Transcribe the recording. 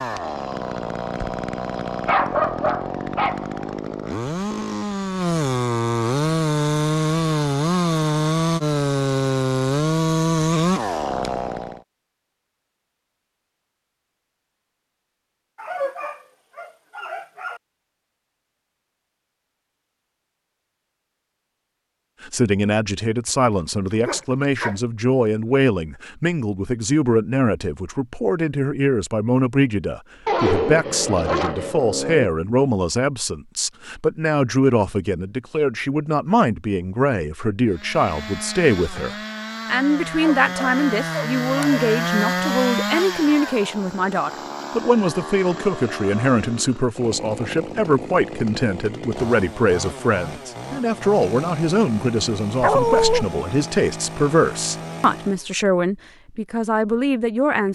Sitting in agitated silence under the exclamations of joy and wailing, mingled with exuberant narrative which were poured into her ears by Mona Brigida, who had backslided into false hair in Romola's absence, but now drew it off again and declared she would not mind being grey if her dear child would stay with her. And between that time and this, you will engage not to hold any communication with my daughter. But when was the fatal coquetry inherent in superfluous authorship ever quite contented with the ready praise of friends? And after all, were not his own criticisms often questionable and his tastes perverse? Not, Mr. Sherwin, because I believe that your answer